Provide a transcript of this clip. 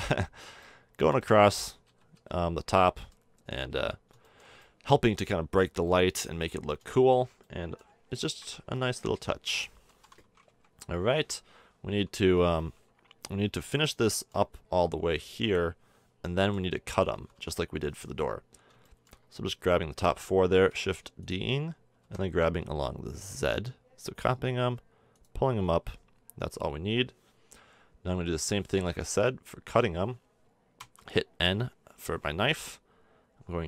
going across the top and helping to kind of break the light and make it look cool. And it's just a nice little touch. All right, we need to finish this up all the way here, and then we need to cut them just like we did for the door. So I'm just grabbing the top 4 there, Shift D'ing, and then grabbing along the Z. So copying them, pulling them up. That's all we need. Now I'm going to do the same thing like I said for cutting them. Hit N for my knife. I'm going